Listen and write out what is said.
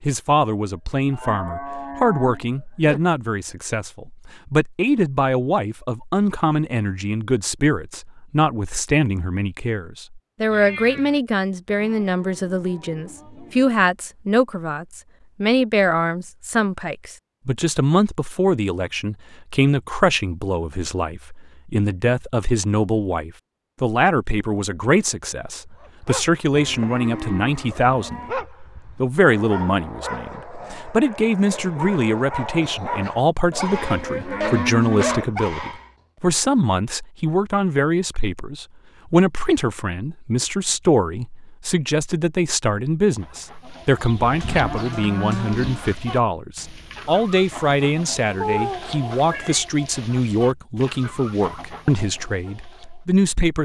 His father was a plain farmer, hard-working, yet not very successful, but aided by a wife of uncommon energy and good spirits, notwithstanding her many cares. There were a great many guns bearing the numbers of the legions, few hats, no cravats, many bare arms, some pikes. But just a month before the election came the crushing blow of his life, in the death of his noble wife. The latter paper was a great success, the circulation running up to 90,000, though very little money was made. But it gave Mr. Greeley a reputation in all parts of the country for journalistic ability. For some months, he worked on various papers, when a printer friend, Mr. Story, suggested that they start in business, their combined capital being $150. All day Friday and Saturday, he walked the streets of New York looking for work and his trade. The newspaper